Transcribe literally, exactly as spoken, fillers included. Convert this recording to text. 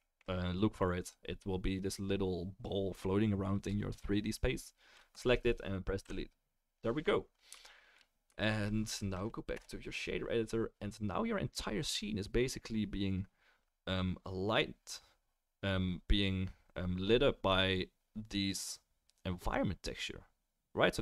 uh, look for it. It will be this little ball floating around in your three D space. Select it and press delete. There we go. And now go back to your shader editor, and now your entire scene is basically being um, light, um, being um, lit up by these environment texture, right? So